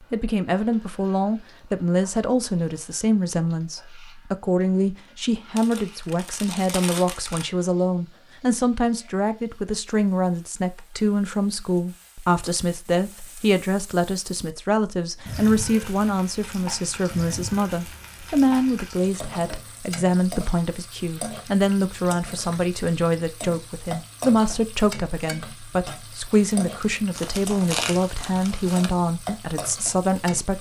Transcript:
It became evident before long that Mliss had also noticed the same resemblance. Accordingly, she hammered its waxen head on the rocks when she was alone, and sometimes dragged it with a string round its neck to and from school. After Smith's death, he addressed letters to Smith's relatives and received one answer from a sister of Meliss's mother. The man with the glazed hat examined the point of his cue, and then looked around for somebody to enjoy the joke with him. The master choked up again, but, squeezing the cushion of the table in his gloved hand, he went on, at its southern aspect